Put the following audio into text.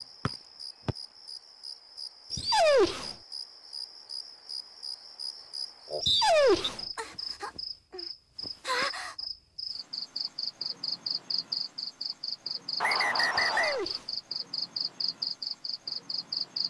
(no speech)